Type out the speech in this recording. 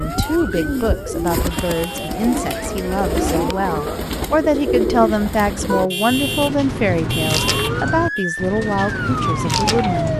2 big books about the birds and insects he loved so well, or that he could tell them facts more wonderful than fairy tales about these little wild creatures of the woodland.